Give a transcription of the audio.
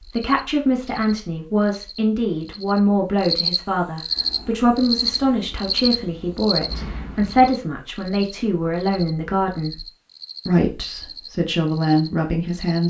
The capture of Mr. Anthony was, indeed, one more blow to his father, but Robin was astonished how cheerfully he bore it, and said as much when they two were alone in the garden. "Right," said Chauvelin, rubbing his hands.